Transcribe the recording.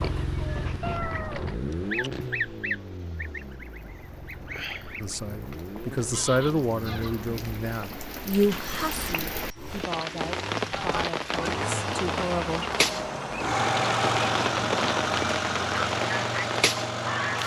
The side. Because the side of the water nearly drove me mad. You hussy, he bawled out. God, it's too horrible.